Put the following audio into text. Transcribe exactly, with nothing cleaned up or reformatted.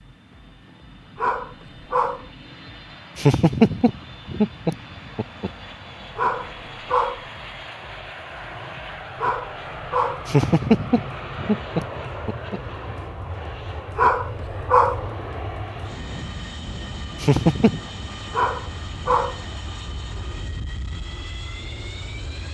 (no speech)